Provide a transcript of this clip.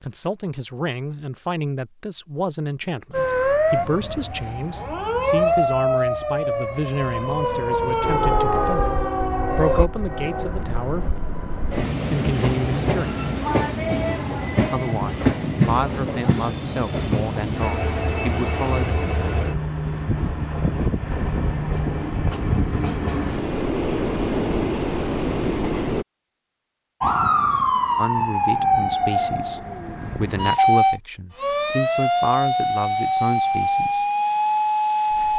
Consulting his ring, and finding that this was an enchantment, he burst his chains, seized his armor in spite of the visionary monsters who attempted to defend it, broke open the gates of the tower, and continued his journey. Otherwise, if either of them loved self more than God, it would follow that one with it in species, with a natural affection, insofar as it loves its own species.